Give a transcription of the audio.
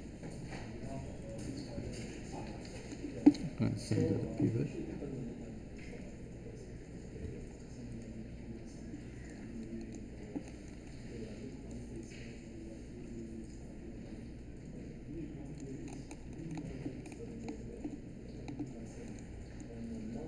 Şimdi biber.